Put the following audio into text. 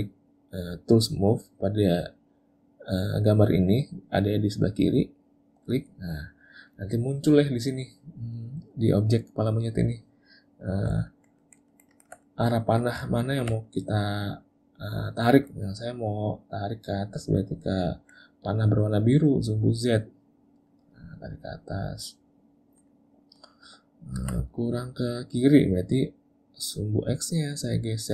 tools move pada gambar ini, ada di sebelah kiri, klik. Nah, nanti muncul di sini di objek kepala monyet ini arah panah mana yang mau kita tarik. Nah, saya mau tarik ke atas, berarti ke panah berwarna biru, sumbu Z. Nah, tarik ke atas. Kurang ke kiri, berarti sumbu X-nya saya geser